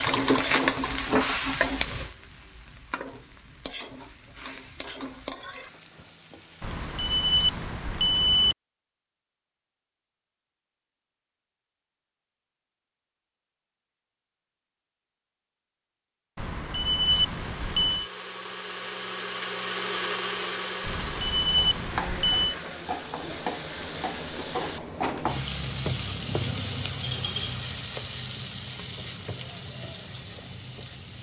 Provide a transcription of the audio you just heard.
(no speech)